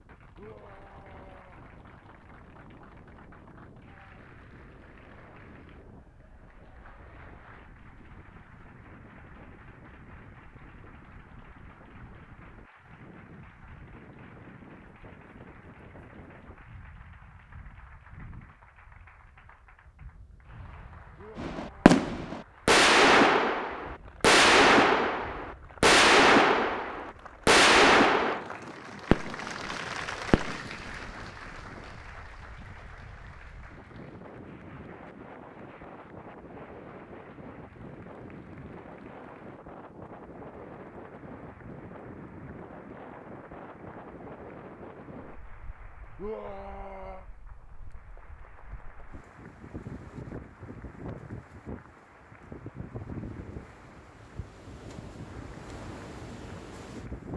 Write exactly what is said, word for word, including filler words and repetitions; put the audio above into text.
(no speech)